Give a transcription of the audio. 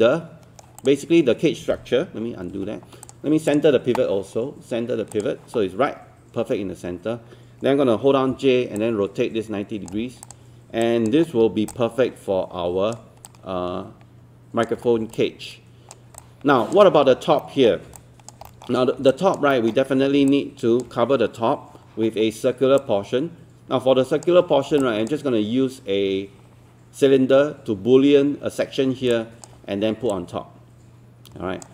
basically the cage structure. Let me undo that. Let me center the pivot also. Center the pivot so it's right, perfect in the center. Then I'm going to hold down J and then rotate this 90 degrees. And this will be perfect for our microphone cage. Now, what about the top here? Now, the top, right, we definitely need to cover the top with a circular portion. Now, for the circular portion, right, I'm just going to use a cylinder to boolean a section here and then put on top. All right.